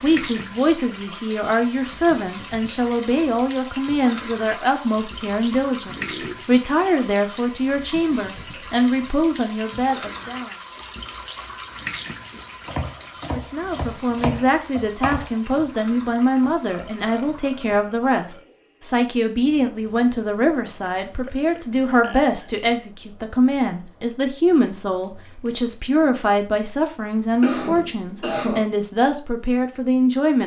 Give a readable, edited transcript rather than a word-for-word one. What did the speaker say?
We whose voices you hear are your servants, and shall obey all your commands with our utmost care and diligence. Retire therefore to your chamber, and repose on your bed of down. But now perform exactly the task imposed on you by my mother, and I will take care of the rest. Psyche obediently went to the riverside, prepared to do her best to execute the command. Is the human soul, which is purified by sufferings and misfortunes, and is thus prepared for the enjoyment